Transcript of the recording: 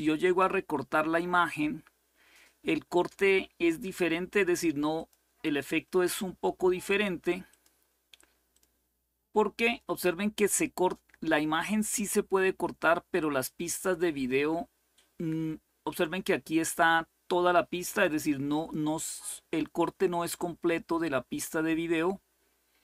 yo llego a recortar la imagen, el corte es diferente, es decir, no, el efecto es un poco diferente, porque observen que la imagen sí se puede cortar, pero las pistas de video, observen que aquí está toda la pista, es decir, el corte no es completo de la pista de video.